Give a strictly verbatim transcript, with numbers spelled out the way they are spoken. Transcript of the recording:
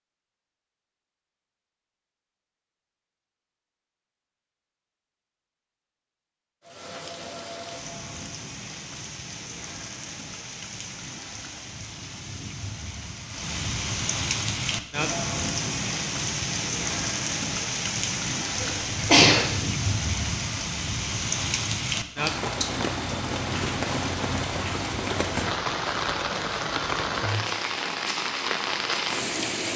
(no speech)